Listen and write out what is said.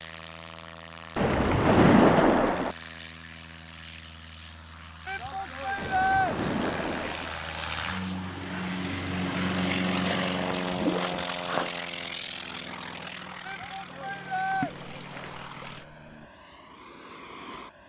(no speech)